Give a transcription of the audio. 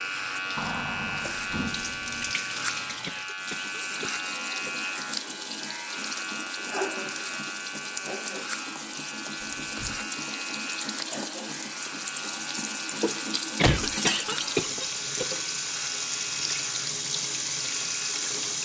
(no speech)